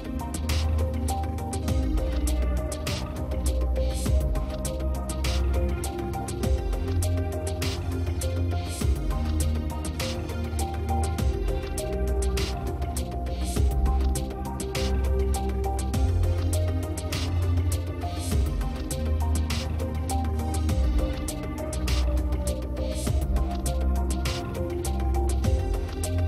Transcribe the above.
(no speech)